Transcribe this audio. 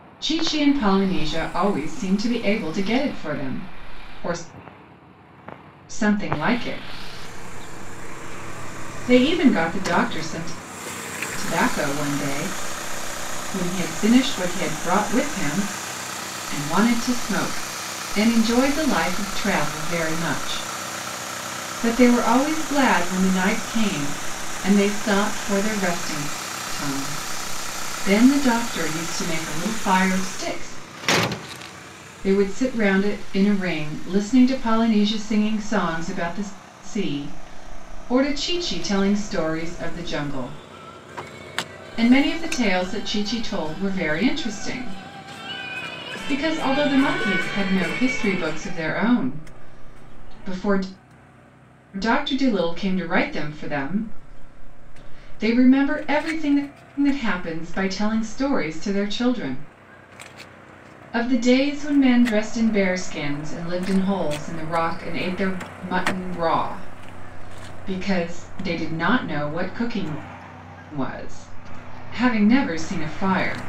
Chi-Chi and Polynesia always seem to be able to get it for them. Or something like it. They even got the doctor some tobacco one day, when he had finished what he had brought with him, and wanted to smoke, and enjoyed the life of travel very much. But they were always glad when the night came, and they stopped for their resting time. Then the doctor used to make a little fire of sticks. They would sit round it in a ring, listening to Polynesia singing songs about the sea, or to Chi-Chi telling stories of the jungle. And many of the tales that Chi-Chi told were very interesting, because although the monkeys had no history books of their own, before Dr. Dolittle came to write them for them, they remember everything that happens by telling stories to their children. Of the days when men dressed in bearskins and lived in holes in the rock and ate their mutton raw, because they did not know what cooking was, having never seen a fire.